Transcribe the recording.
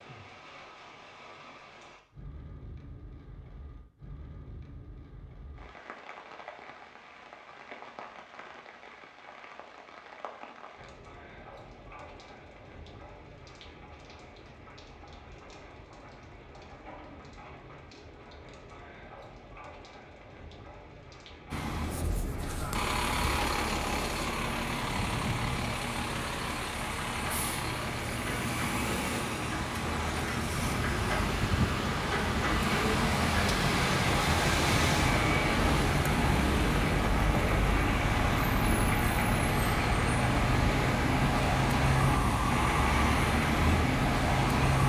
(no speech)